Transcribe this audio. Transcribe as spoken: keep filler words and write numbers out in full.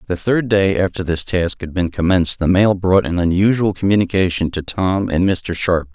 The third day after this task had been commenced, the mail brought an unusual communication to Tom and Mister Sharp.